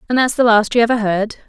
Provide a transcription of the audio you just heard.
And that's the last you ever heard